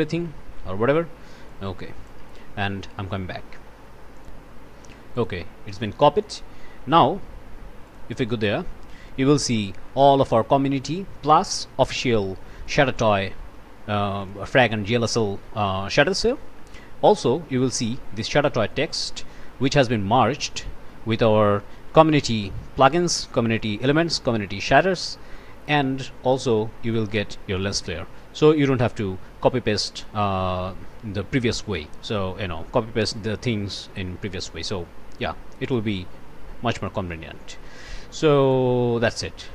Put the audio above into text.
thing or whatever. Okay, and I'm coming back. Okay, it's been copied. Now if we go there, you will see all of our community plus official Shuttertoy Frag and GLSL shutters here. Also you will see this Shuttertoy text which has been merged with our community plugins, community elements, community shutters, and also you will get your lens flare. So you don't have to copy paste the previous way, so copy paste the things in previous way. So yeah, it will be much more convenient. So that's it.